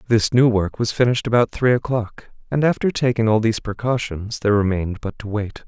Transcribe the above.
This new work was finished about 3 o'clock, and after taking all these precautions, there remained but to wait.